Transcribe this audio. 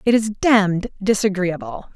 It is damned disagreeable.